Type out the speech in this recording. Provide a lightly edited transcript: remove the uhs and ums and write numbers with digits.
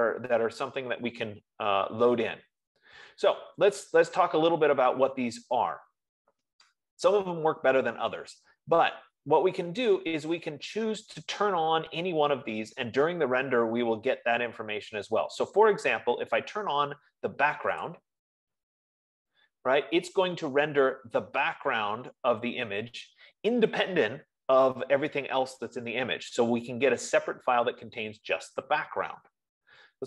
are something that we can load in. So let's talk a little bit about what these are. Some of them work better than others, but what we can do is we can choose to turn on any one of these, and during the render, we will get that information as well. So for example, if I turn on the background, right, it's going to render the background of the image independent of everything else that's in the image. So we can get a separate file that contains just the background.